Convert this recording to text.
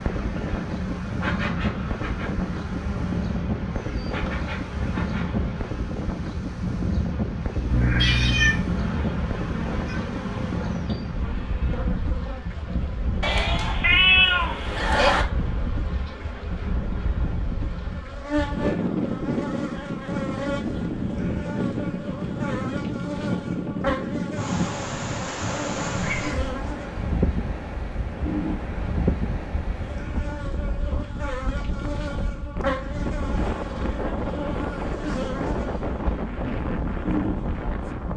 (no speech)